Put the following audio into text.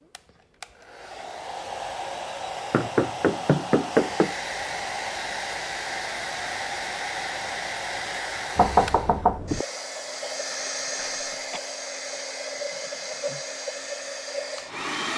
(no speech)